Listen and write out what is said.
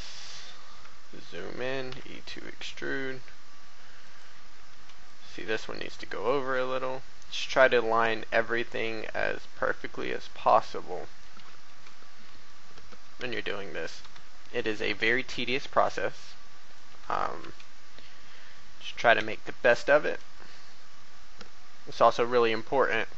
Zoom in, E2 extrude. See, this one needs to go over a little. Just try to align everything as perfectly as possible when you're doing this. It is a very tedious process. Just try to make the best of it. It's also really important